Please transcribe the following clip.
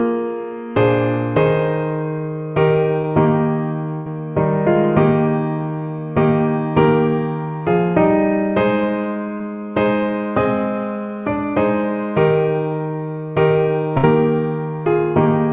(no speech)